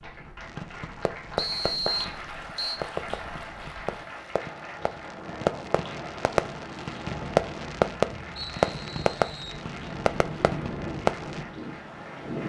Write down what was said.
(no speech)